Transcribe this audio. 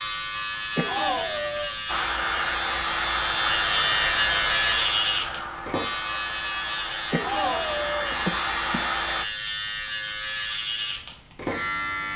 (no speech)